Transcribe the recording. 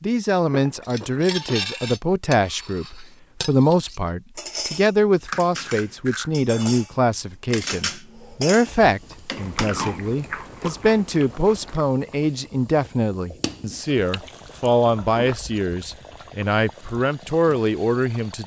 These elements are derivatives of the potash group, for the most part, together with phosphates which need a new classification. Their effect, impressively, has been to postpone age indefinitely. Fall on biased years, and I peremptorily order him to